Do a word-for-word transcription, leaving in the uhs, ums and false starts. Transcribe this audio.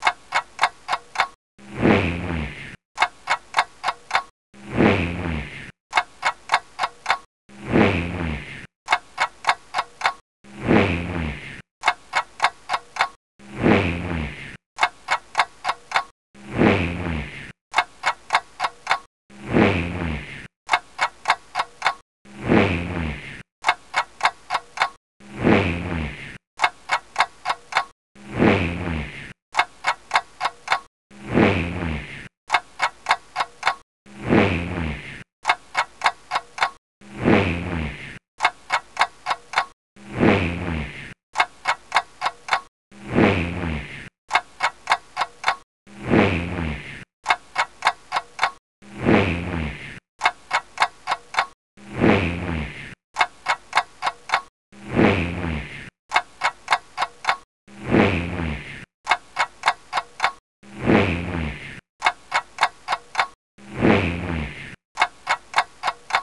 (no speech)